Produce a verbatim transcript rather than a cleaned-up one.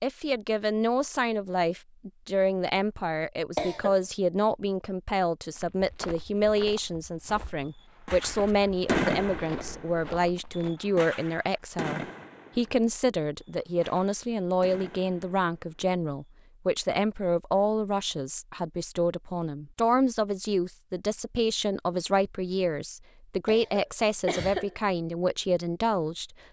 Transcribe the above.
if he had given no sign of life during the Empire, it was because he had not been compelled to submit to the humiliations and suffering which so many of the immigrants were obliged to endure in their exile. He considered that he had honestly and loyally gained the rank of general, which the Emperor of all the Russias had bestowed upon him. Storms of his youth, the dissipation of his riper years, the great excesses of every kind in which he had indulged,